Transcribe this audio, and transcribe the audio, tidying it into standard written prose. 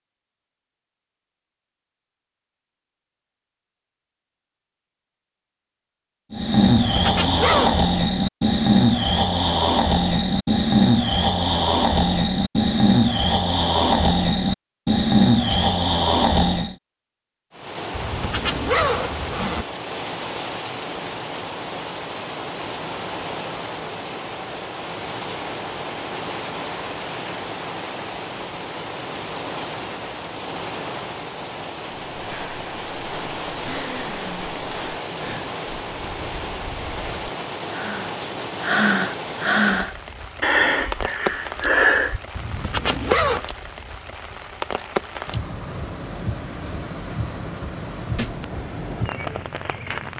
(no speech)